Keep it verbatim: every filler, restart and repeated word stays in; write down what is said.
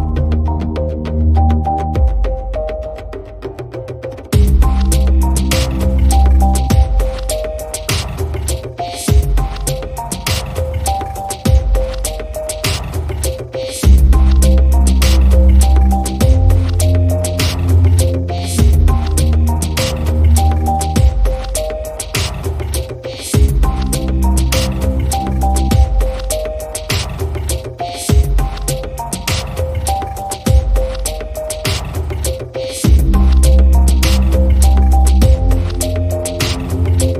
(no speech)